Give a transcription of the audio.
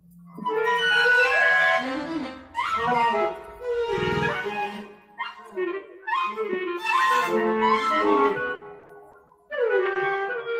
(no speech)